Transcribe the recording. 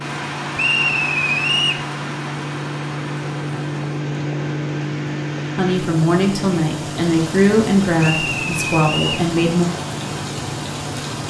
honey from morning till night, and they grew and grabbed and squabbled and made more.